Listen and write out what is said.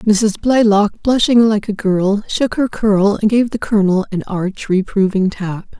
Mrs. Blaylock, blushing like a girl, shook her curl and gave the colonel an arch, reproving tap.